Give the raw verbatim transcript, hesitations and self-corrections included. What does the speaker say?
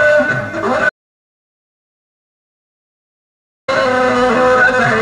(no speech)